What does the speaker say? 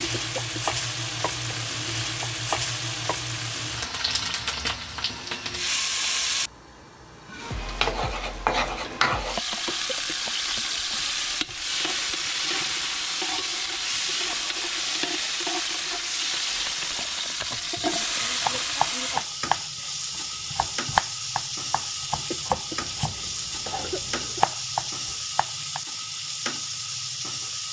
(no speech)